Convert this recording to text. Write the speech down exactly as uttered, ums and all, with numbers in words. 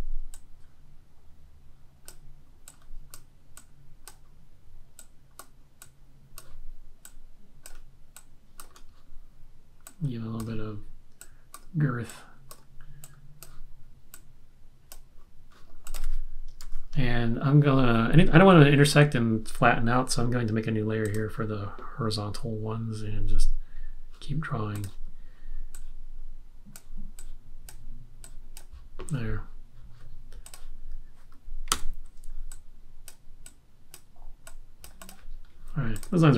Give a little bit of girth. And I'm gonna, I don't want to intersect and flatten out, so I'm going to make a new layer here for the horizontal ones and just keep drawing. There. All right, those lines are